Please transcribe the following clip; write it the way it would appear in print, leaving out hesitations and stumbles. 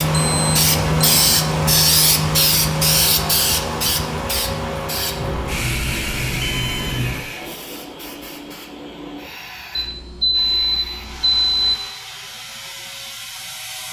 (no speech)